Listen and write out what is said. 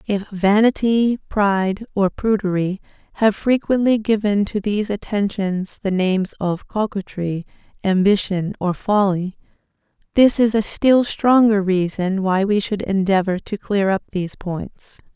If vanity, pride, or prudery have frequently given to these attentions the names of coquetry, ambition, or folly, this is a still stronger reason why we should endeavor to clear up these points.